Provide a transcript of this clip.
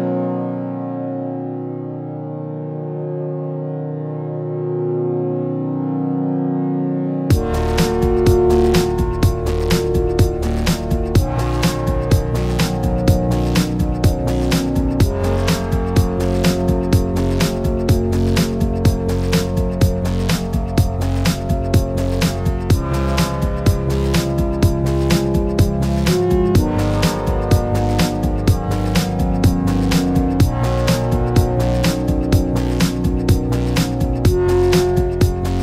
(no speech)